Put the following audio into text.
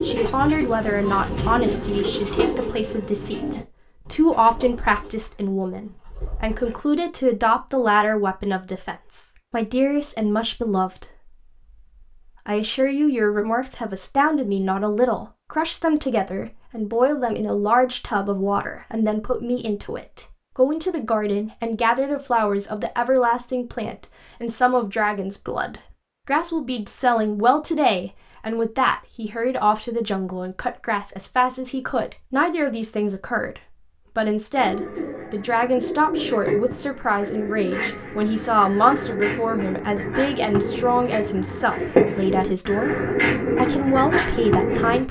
She pondered whether or not honesty should take the place of deceit, too often practiced in women, and concluded to adopt the latter weapon of defense. My dearest and much beloved, I assure you your remarks have astounded me not a little. Crush them together and boil them in a large tub of water, and then put me into it. Go into the garden and gather the flowers of the everlasting plant and some of dragon's blood. Grass will be selling well today, and with that he hurried off to the jungle and cut grass as fast as he could. Neither of these things occurred, but instead, the dragon stopped short with surprise and rage when he saw a monster before him as big and strong as himself laid at his door. I can well repay that kind